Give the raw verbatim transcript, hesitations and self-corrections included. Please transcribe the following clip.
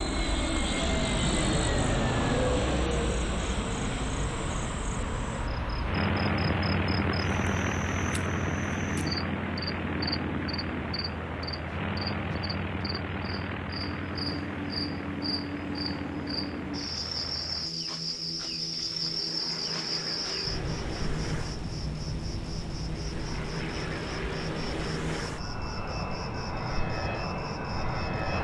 (no speech)